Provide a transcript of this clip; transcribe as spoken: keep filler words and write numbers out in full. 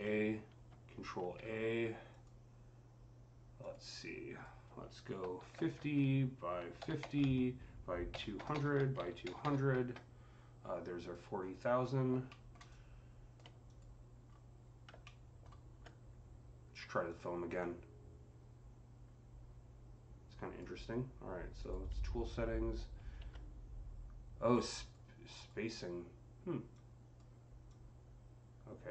A, Control A. Let's see. Let's go fifty by fifty by two hundred by two hundred. Uh, there's our forty thousand. Let's try the film again. It's kind of interesting. All right, so it's tool settings. Oh, sp spacing. Hmm.